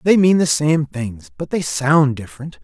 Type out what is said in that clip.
They mean the same things, but they sound different.